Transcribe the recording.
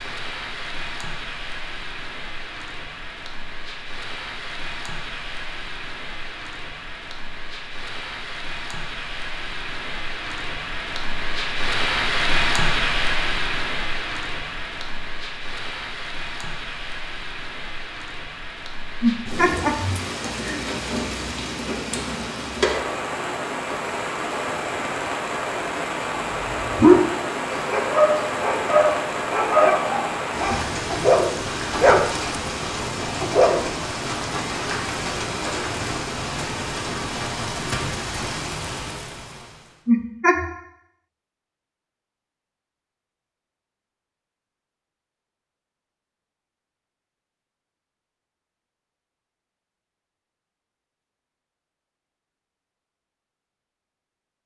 (no speech)